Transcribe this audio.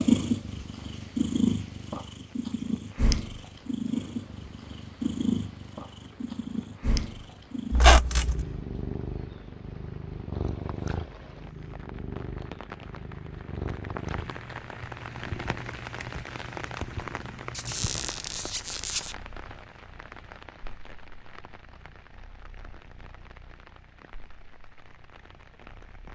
(no speech)